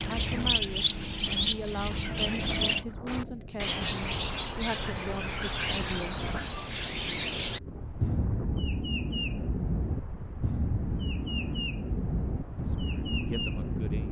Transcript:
As for Marius, he allowed Ben to dress his wounds and care for him, he had but one fixed idea.